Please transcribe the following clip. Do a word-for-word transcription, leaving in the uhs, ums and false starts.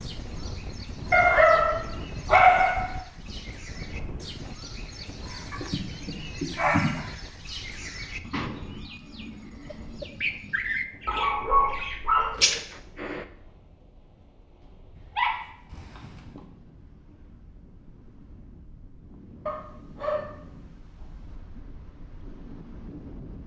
(no speech)